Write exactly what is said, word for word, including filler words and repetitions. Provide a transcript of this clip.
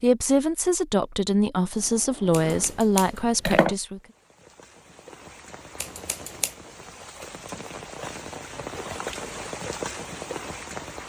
The observances adopted in the offices of lawyers are likewise practised with